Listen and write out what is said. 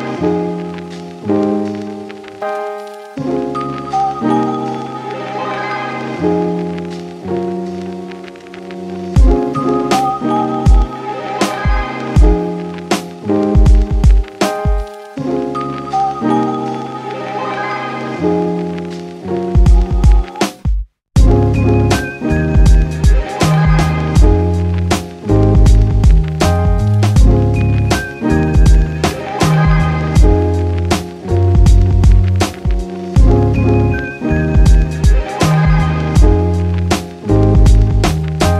(no speech)